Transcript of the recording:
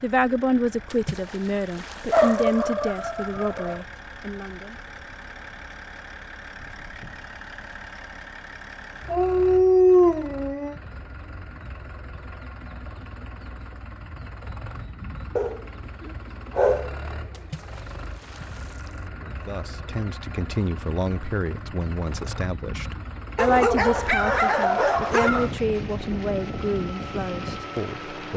The vagabond was acquitted of the murder, but condemned to death for the robbery in London. Thus tends to continue for long periods when once established. I ride to this path with her, the family tree of Wotton Way grew and flourished.